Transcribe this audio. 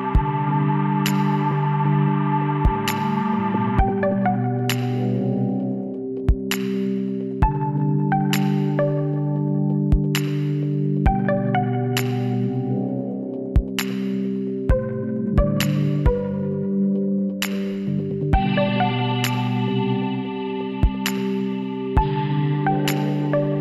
(no speech)